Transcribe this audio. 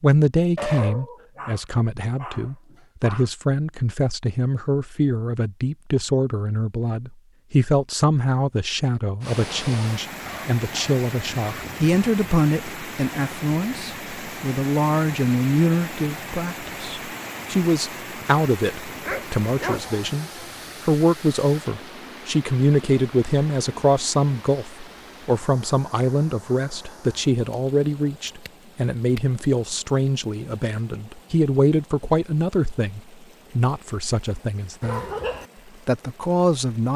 When the day came, as come it had to, that his friend confessed to him her fear of a deep disorder in her blood, he felt somehow the shadow of a change and the chill of a shock. He entered upon it in affluence, with a large and remunerative practice. She was out of it, to Marcher's vision. Her work was over. She communicated with him as across some gulf, or from some island of rest that she had already reached, and it made him feel strangely abandoned. He had waited for quite another thing, not for such a thing as that. That the cause of